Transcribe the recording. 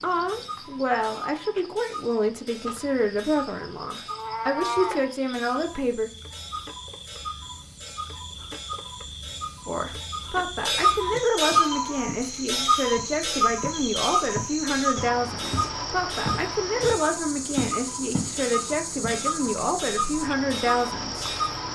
Well, I should be quite willing to be considered a brother-in-law. I wish you to examine all the papers. Papa, I can never love him again if you should object to my giving you all but a few $100,000. Papa, I can never love him again if you should object to my giving you all but a few $100,000.